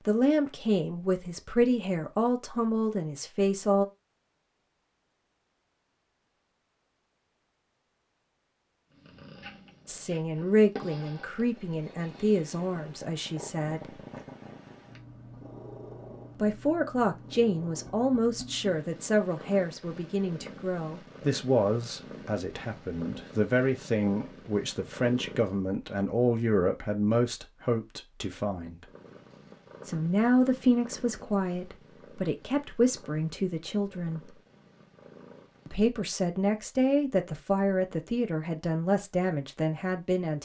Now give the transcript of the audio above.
The lamb came with his pretty hair all tumbled and his face all and wriggling and creeping in Anthea's arms as she said. By 4 o'clock, Jane was almost sure that several hairs were beginning to grow. This was, as it happened, the very thing which the French government and all Europe had most hoped to find. So now the phoenix was quiet, but it kept whispering to the children. The paper said next day that the fire at the theater had done less damage than had been anticipated.